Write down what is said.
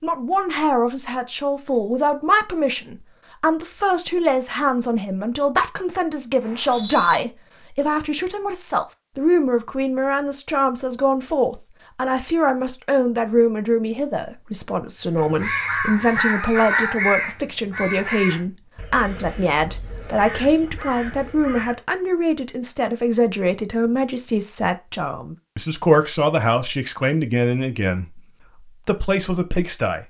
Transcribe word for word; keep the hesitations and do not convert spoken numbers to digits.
Not one hair of his head shall fall without my permission, and the first who lays hands on him until that consent is given shall die. If I have to shoot him myself, the rumour of Queen Miranda's charms has gone forth, and I fear I must own that rumour drew me hither," responded Sir Norman, inventing a polite little work of fiction for the occasion. "And let me add, that I came to find that rumour had underrated instead of exaggerated Her Majesty's sad charm." Missus Quirk saw the house. She exclaimed again and again, "The place was a pigsty.